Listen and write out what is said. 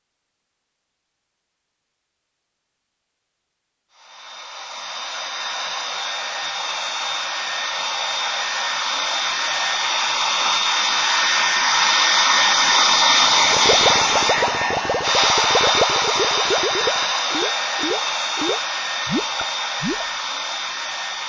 (no speech)